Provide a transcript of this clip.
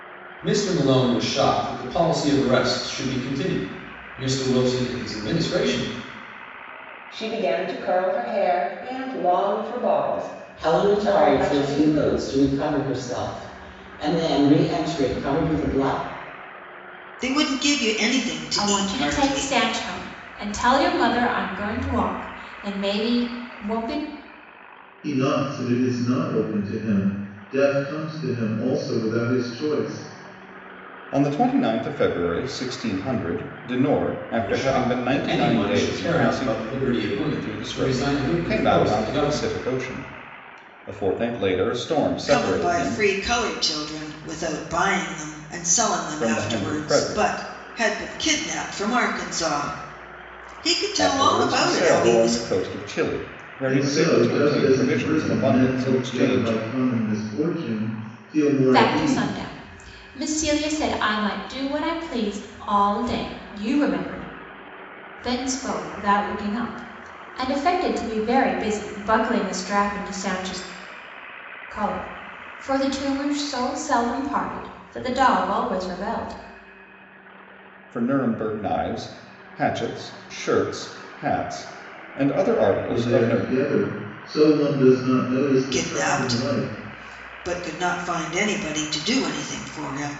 Mr. Malone was shocked that the policy of arrests should be continued. Mr. Wilson and his administration. She began to curl her hair and long for balls. Helen retired for a few minutes to recover herself, and then re-entering, covered with a blood. They wouldn't give you anything to eat. I want you to take Stanch home and tell your mother I'm going to walk, and maybe won't be. He knocks, and it is not open to him. Death comes to him also without his choice. On the 29th of February, 1600, de Noort, after having been 99 days passing the liberty of movement through the strait, came out onto the Pacific Ocean. A fortnight later, a storm separated him. Buy free colored children without buying them and selling them afterwards, but had been kidnapped from Arkansas. He could tell all about it how he was on the coast of Chile, where he was able to obtain provisions in abundance in exchange. Back to sundown. Miss Celia said I might do what I pleased all day. You remembered. Then spoke without looking up, and affected to be very busy buckling the strap into Stanch's collar, for the two were so seldom parted that the dog always rebelled. For Nuremberg knives, hatchets, shirts, hats, and other articles of note. So one does not notice kidnapped, but could not find anybody to do anything for him.